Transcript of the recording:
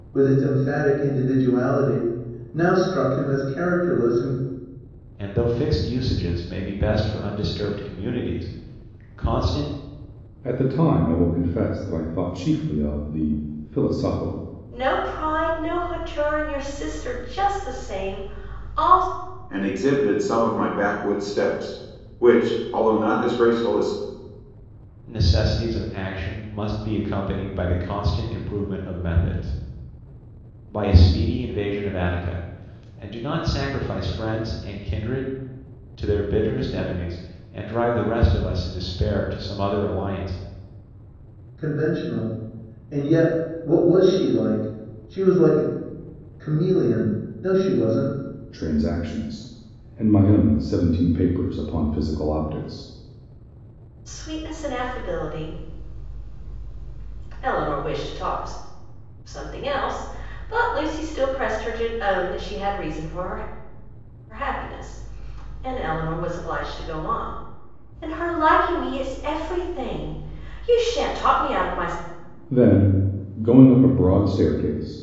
with its emphatic individuality, now struck him as characterless and though fixed usages may be best for undisturbed communities, constant... At the time, I will confess that I thought chiefly of the philosophical. No pride, no hauteur in your sister, just the same. All... And exhibited some of my backwoods steps, which, although not as graceful as... Necessities of action must be accompanied by the constant improvement of methods, by a speedy invasion of Attica, and do not sacrifice friends and kindred to their bitterest enemies and drive the rest of us in despair to some other alliance. Conventional. And yet, what was she like? She was like a chameleon. No, she wasn't. Transactions. And my own 17 papers upon physical optics. Sweetness and affability. Eleanor wished to talk something else, but Lucy still pressed her to own that she had reason for her happiness, and Eleanor was obliged to go on. And her liking me is everything. You shan't talk me out of my... Then, going up a broad staircase,